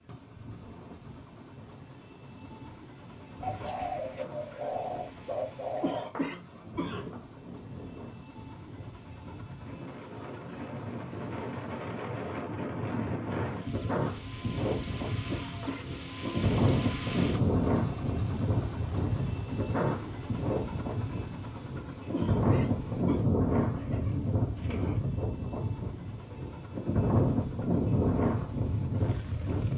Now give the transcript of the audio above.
(no speech)